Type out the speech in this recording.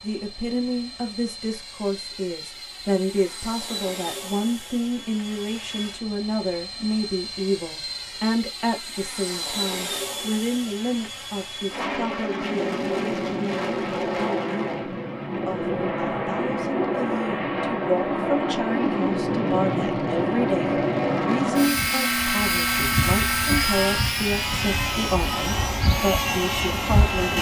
The epitome of this discourse is that it is possible that one thing in relation to another may be evil, and at the same time, within the limits of its proper over 1,000 a year to walk from Charing Cross to Barnet every day, reasons of poverty might compel us to accept the offer, but we should hardly be